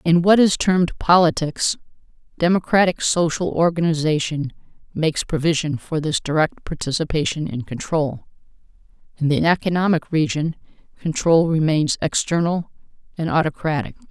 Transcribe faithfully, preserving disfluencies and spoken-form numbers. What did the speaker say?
In what is termed politics, democratic social organization makes provision for this direct participation in control. In the economic region, control remains external and autocratic.